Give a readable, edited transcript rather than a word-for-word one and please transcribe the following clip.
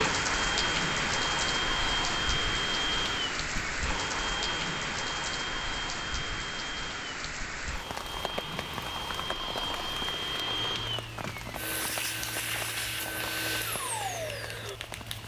(no speech)